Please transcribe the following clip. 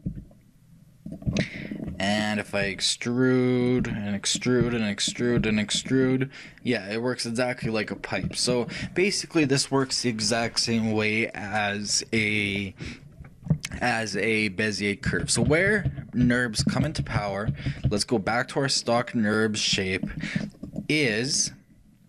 And if I extrude and extrude and extrude and extrude, yeah, it works exactly like a pipe. So basically this works the exact same way as a Bezier curve. So where NURBS come into power, let's go back to our stock NURBS shape, is